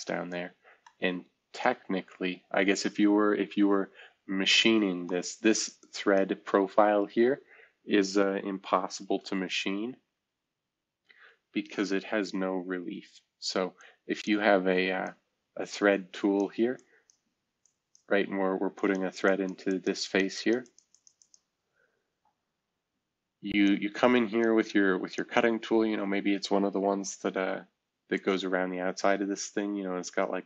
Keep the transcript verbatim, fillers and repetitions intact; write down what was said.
down there. And technically, I guess if you were if you were machining this, this thread profile here is uh, impossible to machine because it has no relief. So if you have a uh, a thread tool here, right, and we're, we're putting a thread into this face here, you you come in here with your with your cutting tool, you know, maybe it's one of the ones that uh that goes around the outside of this thing, you know, it's got like